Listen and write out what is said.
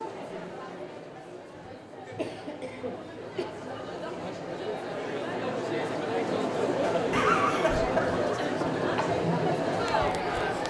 (no speech)